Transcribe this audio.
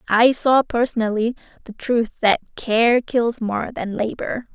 I saw personally the truth that care kills more than labor.